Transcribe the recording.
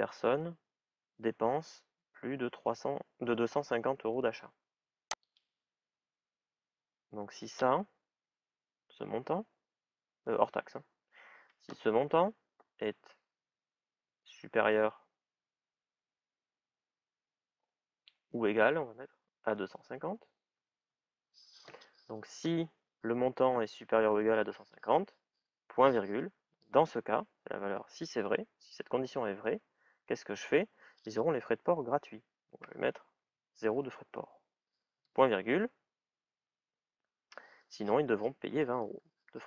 personnes dépensent plus de 250 € d'achat. Donc si ça, ce montant, hors taxe, hein, si ce montant est supérieur ou égal, on va mettre, à 250, donc si le montant est supérieur ou égal à 250, point virgule, dans ce cas, la valeur, si c'est vrai, si cette condition est vraie, qu'est-ce que je fais? Ils auront les frais de port gratuits. Donc, je vais mettre 0 de frais de port. Point virgule. Sinon, ils devront payer 20 € de frais.